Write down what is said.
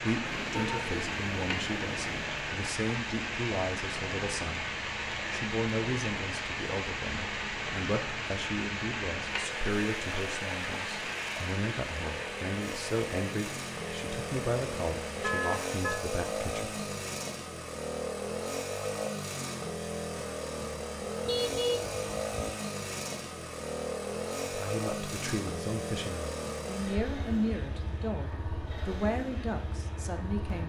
Deep interface between the woman she was, with the same deep blue eyes as her little son. She bore no resemblance to the elder woman, and looked, as she indeed was, superior to her surroundings. And when I got home, Granny was so angry, she took me by the collar and she locked me into the back kitchen. I came up to the tree with his own fishing rod. Nearer and nearer to the dog, the wary ducks suddenly came